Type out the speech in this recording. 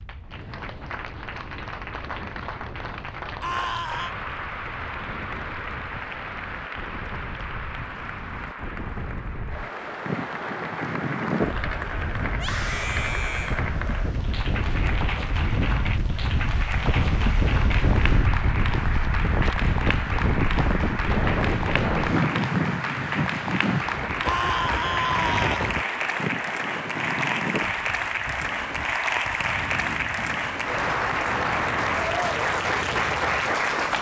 (no speech)